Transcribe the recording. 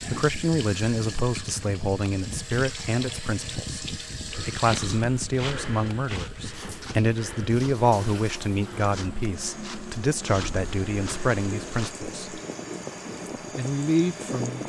The Christian religion is opposed to slaveholding in its spirit and its principles. It classes men stealers among murderers, and it is the duty of all who wish to meet God in peace to discharge that duty in spreading these principles. And we lead from